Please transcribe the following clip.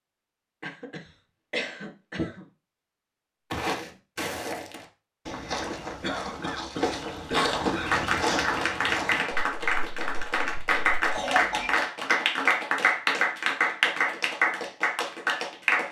(no speech)